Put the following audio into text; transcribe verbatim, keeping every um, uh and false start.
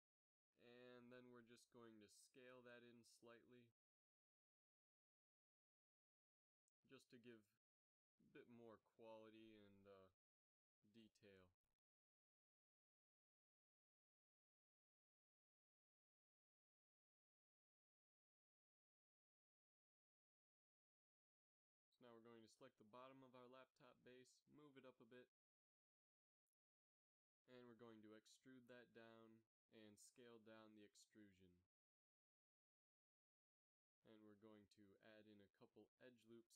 And then we're just going to scale that in slightly, just to give a bit more quality and uh, detail. So now we're going to select the bottom of our laptop base, move it up a bit, and we're going to extrude that down and scale down the extrusion. And we're going to add in a couple edge loops